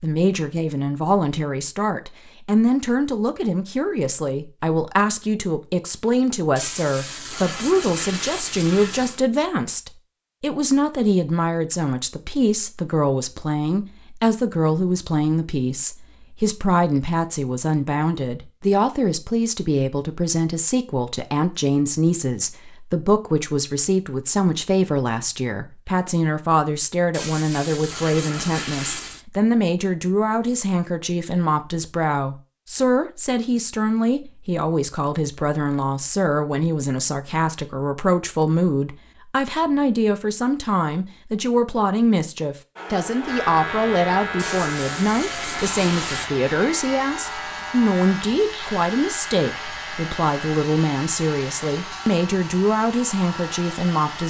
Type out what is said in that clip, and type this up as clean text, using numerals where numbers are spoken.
The Major gave an involuntary start, and then turned to look at him curiously. "I will ask you to explain to us, sir, the brutal suggestion you have just advanced." It was not that he admired so much the piece the girl was playing, as the girl who was playing the piece. His pride in Patsy was unbounded. The author is pleased to be able to present a sequel to Aunt Jane's Nieces, the book which was received with so much favor last year. Patsy and her father stared at one another with grave intentness. Then the Major drew out his handkerchief and mopped his brow. "Sir," said he sternly (he always called his brother-in-law "sir" when he was in a sarcastic or reproachful mood), "I've had an idea for some time that you were plotting mischief." "Doesn't the opera let out before midnight, the same as the theaters?" he asked. "No, indeed, quite a mistake," replied the little man seriously. The Major drew out his handkerchief and mopped his